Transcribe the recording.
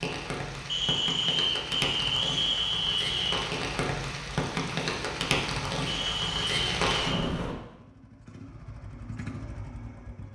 (no speech)